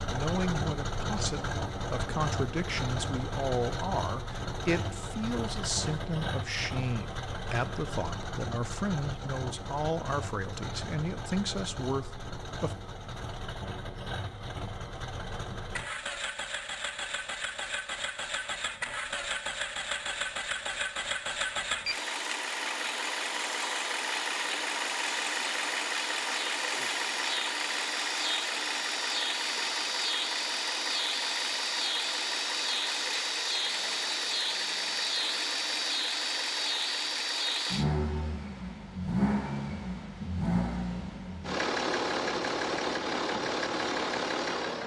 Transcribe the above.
knowing what a posset of contradictions we all are, it feels a symptom of shame at the thought that our friend knows all our frailties and yet thinks us worth of